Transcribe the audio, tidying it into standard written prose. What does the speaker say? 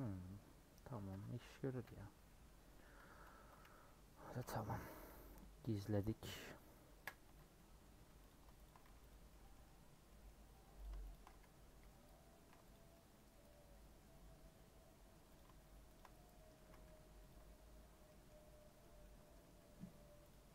Tamam, iş görür ya. Hadi tamam. Gizledik.